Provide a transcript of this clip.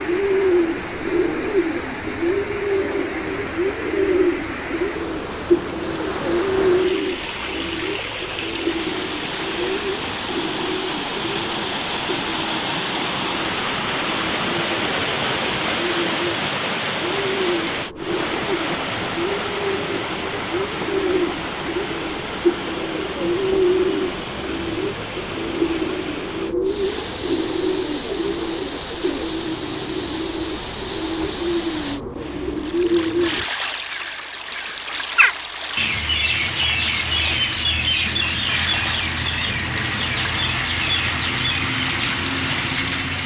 (no speech)